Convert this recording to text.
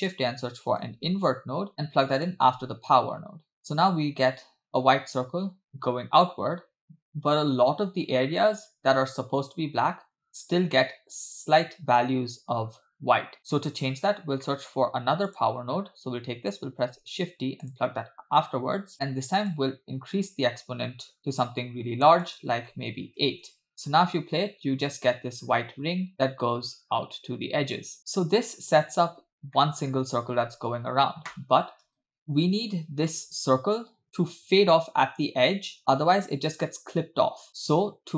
Shift A and search for an invert node and plug that in after the power node. So now we get a white circle going outward, but a lot of the areas that are supposed to be black still get slight values of white. So to change that, we'll search for another power node. So we'll take this, we'll press Shift D and plug that afterwards. And this time we'll increase the exponent to something really large, like maybe 8. So now if you play it, you just get this white ring that goes out to the edges. So this sets up one single circle that's going around, but we need this circle to fade off at the edge. Otherwise it just gets clipped off. So to